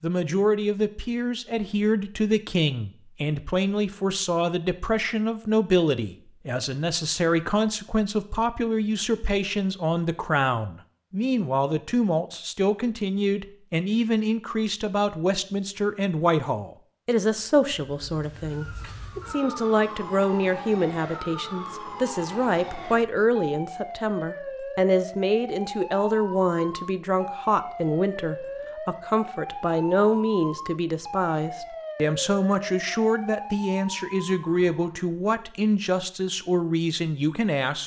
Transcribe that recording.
The majority of the peers adhered to the king and plainly foresaw the depression of nobility as a necessary consequence of popular usurpations on the crown. Meanwhile, the tumults still continued and even increased about Westminster and Whitehall. It is a sociable sort of thing. It seems to like to grow near human habitations. This is ripe quite early in September, and is made into elder wine to be drunk hot in winter, a comfort by no means to be despised. I am so much assured that the answer is agreeable to what injustice or reason you can ask,